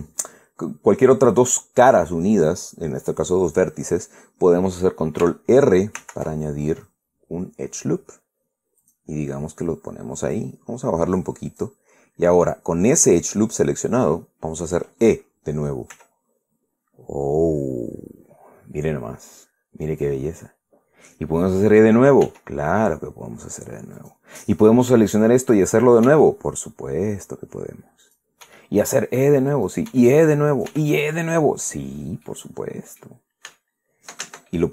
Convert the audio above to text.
cualquier otras dos caras unidas, en este caso dos vértices, podemos hacer control R para añadir un edge loop. Y digamos que lo ponemos ahí. Vamos a bajarlo un poquito. Y ahora, con ese edge loop seleccionado, vamos a hacer E de nuevo. Oh, miren nomás. Mire qué belleza. Y podemos hacer E de nuevo. Claro que podemos hacer E de nuevo. Y podemos seleccionar esto y hacerlo de nuevo. Por supuesto que podemos. Y hacer E de nuevo, sí. Y E de nuevo. Y E de nuevo. Sí, por supuesto. Y lo